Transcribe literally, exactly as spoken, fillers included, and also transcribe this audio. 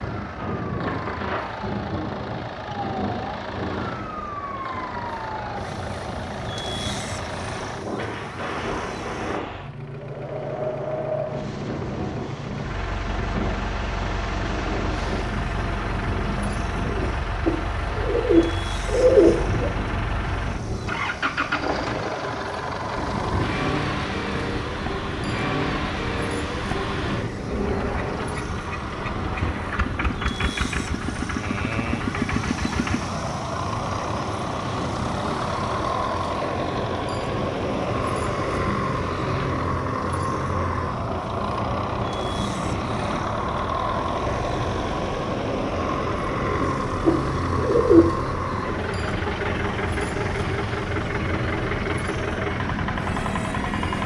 (no speech)